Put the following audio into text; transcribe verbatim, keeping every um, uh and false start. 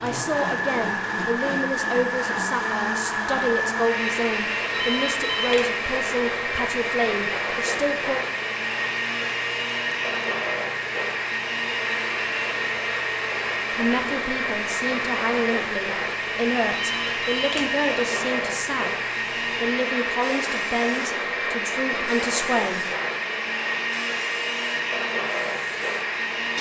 I saw again the luminous ovals of sapphire studding its golden zone, the mystic rows of pulsing petal flame, the still port. The metal people seemed to hang limply, inert. The living girders seemed to sag, the living columns to bend, to droop and to sway.